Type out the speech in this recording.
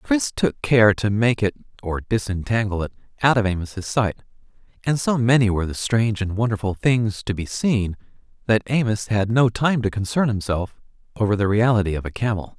Frisk took care to make it, or disentangle it, out of Amos's sight, and so many were the strange and wonderful things to be seen that Amos had no time to concern himself over the reality of a camel.